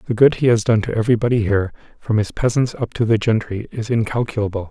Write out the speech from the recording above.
The good he has done to everybody here, from his peasants up to the gentry, is incalculable.